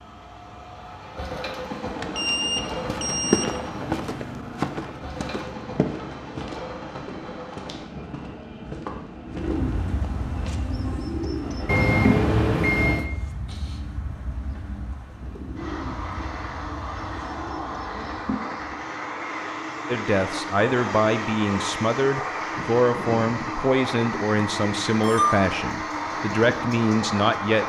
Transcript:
Deaths either by being smothered, chloroformed, poisoned, or in some similar fashion. The direct means not yet